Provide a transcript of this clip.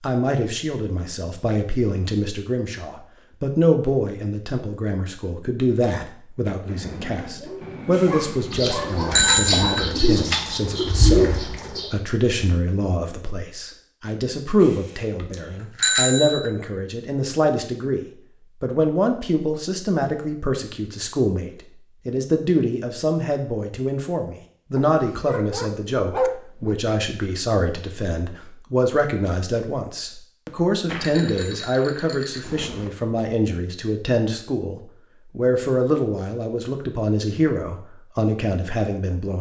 I might have shielded myself by appealing to Mr. Grimshaw, but no boy in the Temple Grammar School could do that without losing caste. Whether this was just or not doesn't matter to him, since it was so, a traditionary law of the place. I disapprove of tale-bearing. I never encourage it in the slightest degree. But when one pupil systematically persecutes a schoolmate, it is the duty of some head boy to inform me. The naughty cleverness of the joke, which I should be sorry to defend, was recognized at once. In the course of 10 days, I recovered sufficiently from my injuries to attend school, where for a little while I was looked upon as a hero, on account of having been blown